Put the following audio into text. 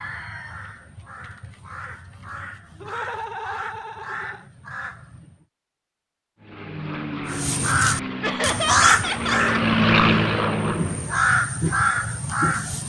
(no speech)